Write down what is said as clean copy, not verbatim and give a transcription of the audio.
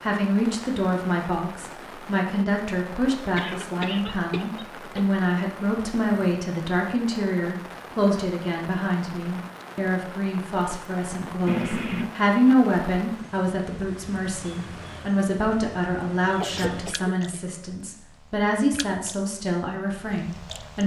Having reached the door of my box, my conductor pushed back the sliding panel, and when I had groped my way to the dark interior, closed it again behind me. A pair of green phosphorescent glows. Having no weapon, I was at the brute's mercy, and was about to utter a loud shout to summon assistance. But as he sat so still, I refrained.